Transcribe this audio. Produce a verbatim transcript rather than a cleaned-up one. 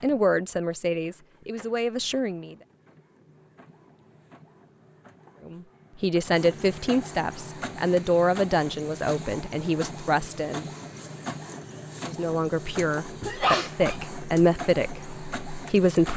In a word, said Mercedes, it was a way of assuring me that he descended fifteen steps, and the door of a dungeon was opened, and he was thrust in. He was no longer pure, but thick and mephitic. He was in